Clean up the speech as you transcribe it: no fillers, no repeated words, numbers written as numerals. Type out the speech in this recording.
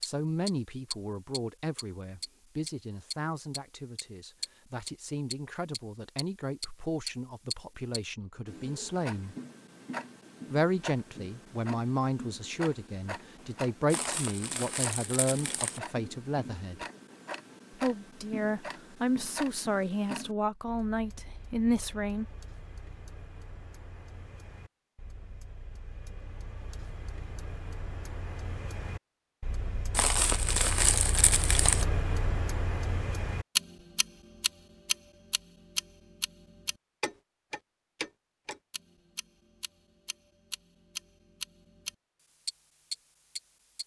So many people were abroad everywhere, busied in 1,000 activities, that it seemed incredible that any great proportion of the population could have been slain. Very gently, when my mind was assured again, did they break to me what they had learned of the fate of Leatherhead. Oh dear, I'm so sorry he has to walk all night in this rain.